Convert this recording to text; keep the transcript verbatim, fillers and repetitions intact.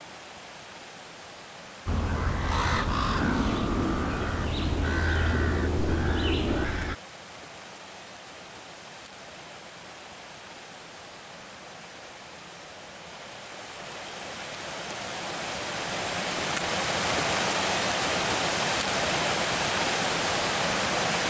(no speech)